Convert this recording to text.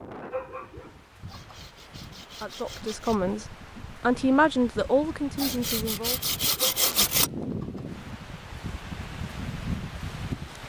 At Doctors' Commons, and he imagined that all the contingencies involved...